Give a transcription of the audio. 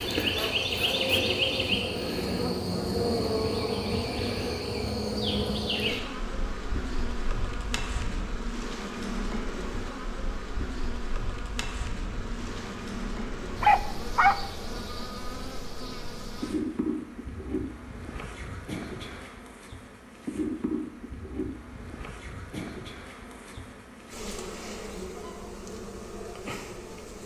(no speech)